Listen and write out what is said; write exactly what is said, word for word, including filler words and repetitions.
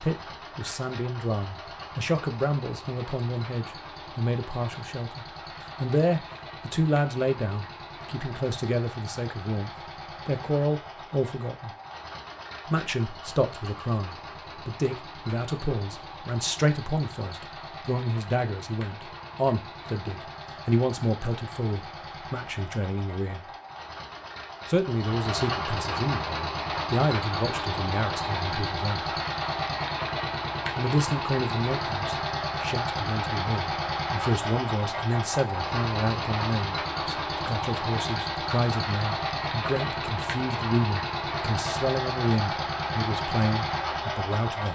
pit was sandy and dry. A shock of brambles hung upon one hedge and made a partial shelter, and there the two lads lay down, keeping close together for the sake of warmth, their quarrel all forgotten. Machen stopped with a cry, but Dick, without a pause, ran straight upon Thirsk, drawing his dagger as he went. "On!" said Dick, and he once more pelted forward, Machen trailing in the rear. Certainly there was a secret passage in there. The eye that had watched it in the arras gave him proof of that. In the distant corner of the milk house, shouts began to be heard, and first one voice and then several crying aloud upon the names, the clatter of horses, the cries of men, a great confused rumour came swelling on the wind, and it was plain that the rout was